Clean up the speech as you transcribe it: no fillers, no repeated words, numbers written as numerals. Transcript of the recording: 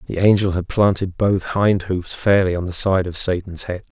The angel had planted both hind hoofs fairly on the side of Satan's head.